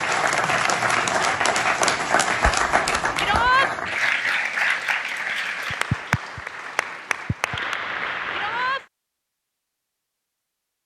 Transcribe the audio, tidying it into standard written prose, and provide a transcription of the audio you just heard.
(no speech)